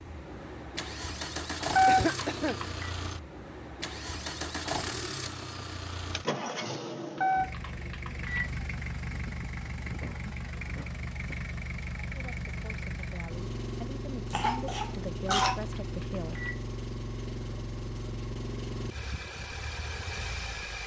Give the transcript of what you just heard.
Was the force of the valley had even extended to the very crest of the hill.